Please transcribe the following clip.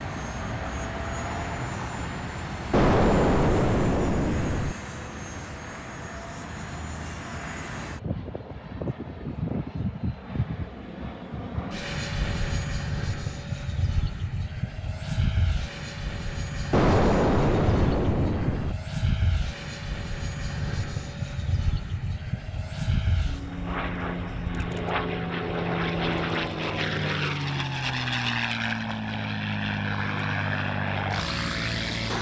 (no speech)